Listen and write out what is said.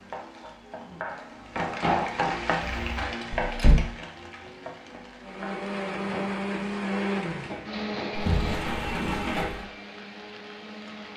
(no speech)